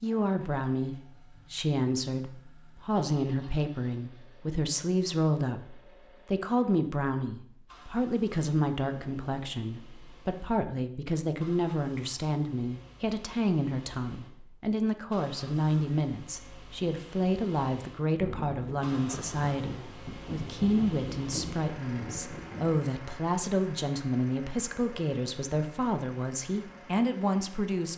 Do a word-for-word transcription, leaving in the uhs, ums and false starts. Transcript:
"You are Brownie," she answered, pausing in her papering, with her sleeves rolled up. They called me Brownie, partly because of my dark complexion, but partly because they could never understand me. He had a tang in her tongue, and in the course of ninety minutes she had flayed alive the greater part of London society, with keen wit and sprightliness. Oh, that placid old gentleman in the episcopal gaiters was their father, was he? And at once produced